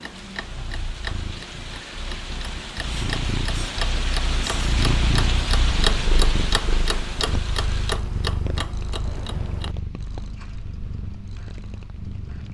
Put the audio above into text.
(no speech)